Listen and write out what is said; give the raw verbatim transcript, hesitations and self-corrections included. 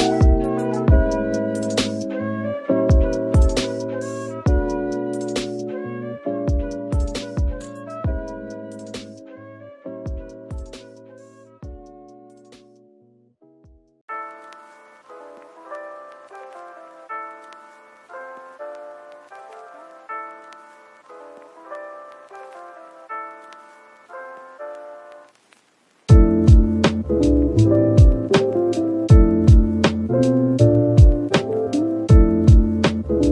(no speech)